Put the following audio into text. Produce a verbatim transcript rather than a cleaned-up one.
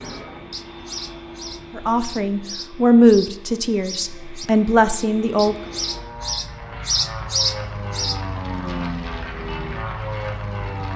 Her offering were moved to tears, and blessing the old